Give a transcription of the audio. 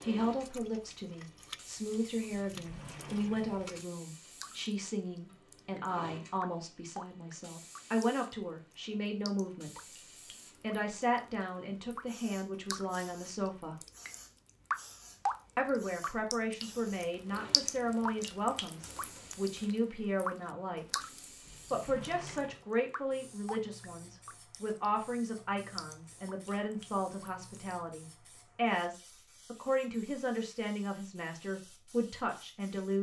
He held up her lips to me, smoothed her hair again, and we went out of the room, she singing, and I almost beside myself. I went up to her. She made no movement. And I sat down and took the hand which was lying on the sofa. Everywhere preparations were made, not for ceremonious welcomes, which he knew Pierre would not like, but for just such gratefully religious ones, with offerings of icons and the bread and salt of hospitality, as, according to his understanding of his master, would touch and delude